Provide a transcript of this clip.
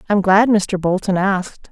I'm glad Mr. Bolton asked.